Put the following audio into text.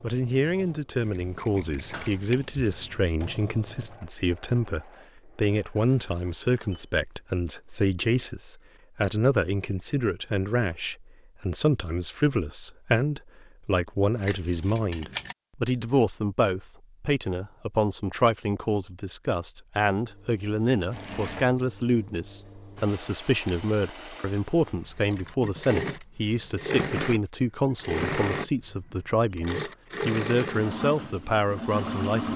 But in hearing and determining causes he exhibited a strange inconsistency of temper, being at one time circumspect and sagacious, at another inconsiderate and rash, and sometimes frivolous, and like one out of his mind. But he divorced them both, Paetina upon some trifling cause of disgust, and Urgulanilla for scandalous lewdness and the suspicion of murder. Of importance came before the Senate. He used to sit between the two consuls upon the seats of the tribunes. He reserved for himself the power of granting license